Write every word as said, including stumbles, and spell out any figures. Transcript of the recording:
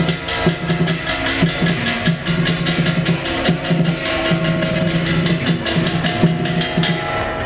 (no speech)